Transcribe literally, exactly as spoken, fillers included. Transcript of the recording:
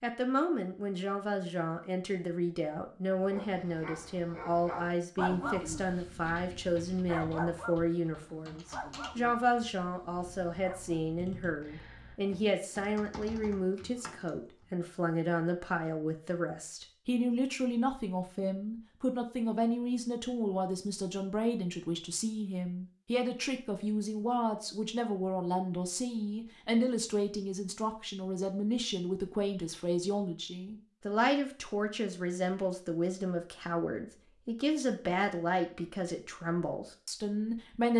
At the moment when Jean Valjean entered the redoubt, no one had noticed him, all eyes being fixed on the five chosen men in the four uniforms. Jean Valjean also had seen and heard, and he had silently removed his coat and flung it on the pile with the rest. He knew literally nothing of him, could not think of any reason at all why this Mister John Braden should wish to see him. He had a trick of using words which never were on land or sea, and illustrating his instruction or his admonition with the quaintest phraseology. The light of torches resembles the wisdom of cowards. It gives a bad light because it trembles. Meine